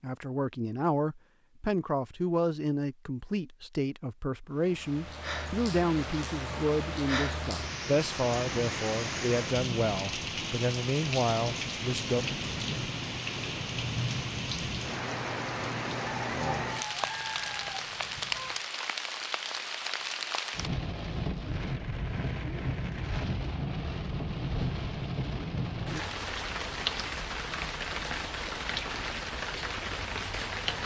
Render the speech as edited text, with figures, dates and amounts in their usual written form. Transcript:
After working an hour, Pencroft, who was in a complete state of perspiration, threw down the pieces of wood in disgust. Thus far, therefore, we have done well, but in the meanwhile, this book...